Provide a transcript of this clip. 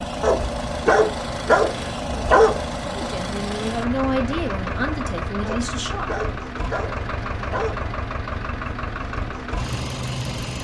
genuinely have no idea what an undertaking it is to shop.